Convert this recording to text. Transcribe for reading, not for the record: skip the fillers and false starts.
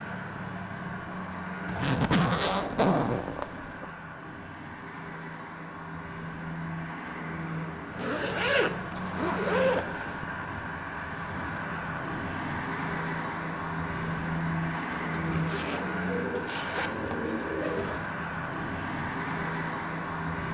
(no speech)